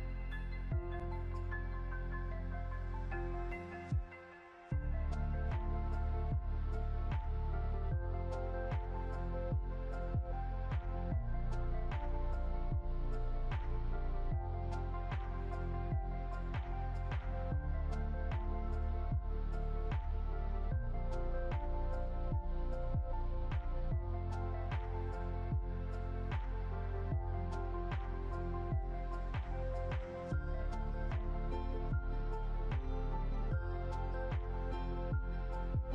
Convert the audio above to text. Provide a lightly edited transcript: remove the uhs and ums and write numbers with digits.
(no speech)